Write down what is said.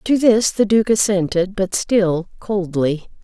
To this the Duke assented, but still coldly.